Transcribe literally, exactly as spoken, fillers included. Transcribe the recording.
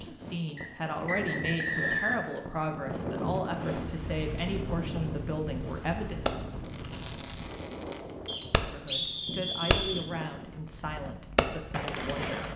C had already made so terrible a progress that all efforts to save any portion of the building were evident. The neighborhood stood idly around in silent, pathetic wonder.